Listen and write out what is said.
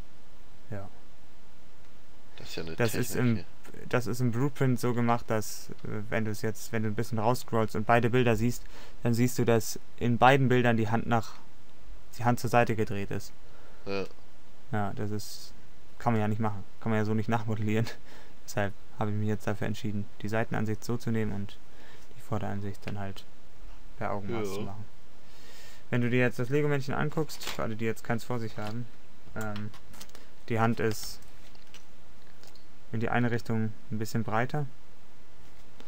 Ja. Das ist ja eine Technik. Das ist im Blueprint so gemacht, dass wenn du ein bisschen rausscrollst und beide Bilder siehst, dann siehst du, dass in beiden Bildern die Hand zur Seite gedreht ist. Ja. Ja, kann man ja nicht machen. Kann man ja so nicht nachmodellieren. Deshalb habe ich mich jetzt dafür entschieden, die Seitenansicht so zu nehmen und die Vorderansicht dann halt per Augenmaß zu machen. Wenn du dir jetzt das Lego-Männchen anguckst, für alle, die jetzt keins vor sich haben, die Hand ist in die eine Richtung ein bisschen breiter